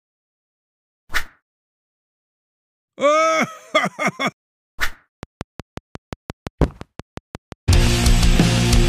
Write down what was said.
(no speech)